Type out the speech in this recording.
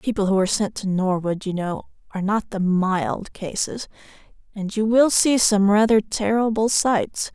people who are sent to Norwood, you know, are not the mild cases, and you will see some rather terrible sights.